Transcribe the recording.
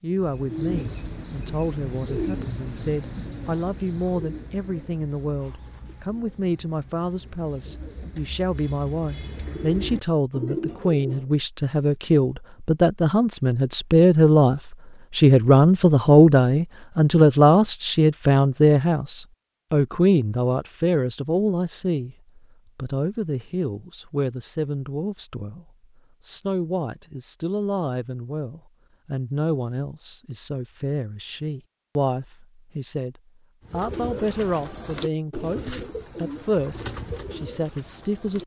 You are with me," and told her what had happened, and said, "I love you more than everything in the world. Come with me to my father's palace. You shall be my wife." Then she told them that the queen had wished to have her killed, but that the huntsman had spared her life. She had run for the whole day, until at last she had found their house. "O Queen, thou art fairest of all I see, but over the hills where the 7 dwarfs dwell, Snow White is still alive and well, and no one else is so fair as she." "Wife," he said, "art thou better off for being coaxed?" At first she sat as stiff as a